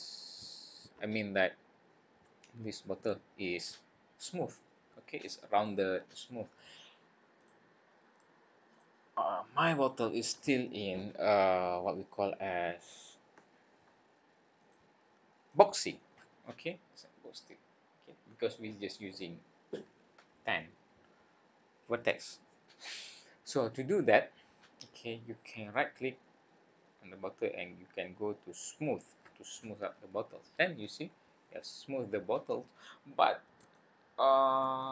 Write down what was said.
I mean that this bottle is smooth. Okay, it's rounded, smooth. My bottle is still in what we call as boxy. Okay, it's boxy. Okay, because we're just using tan vertex. So to do that, okay, you can right click on the bottle and you can go to smooth to smooth up the bottles. Then you see, you smooth the bottles, but